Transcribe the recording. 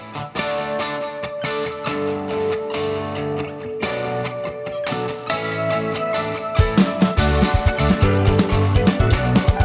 (no speech)